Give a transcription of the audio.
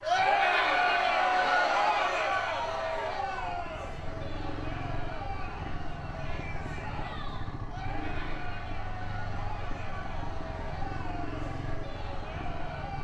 (no speech)